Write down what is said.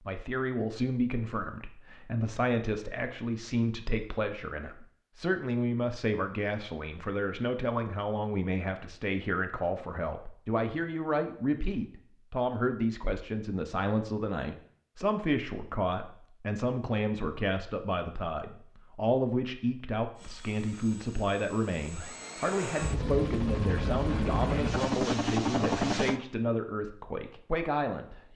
My theory will soon be confirmed, and the scientists actually seem to take pleasure in it. Certainly we must save our gasoline, for there is no telling how long we may have to stay here and call for help. Do I hear you right? Repeat. Tom heard these questions in the silence of the night. Some fish were caught, and some clams were cast up by the tide, all of which eked out the scanty food supply that remained. Hardly had he spoken than there sounded the ominous rumble and shaking that presaged another earthquake. Quake Island.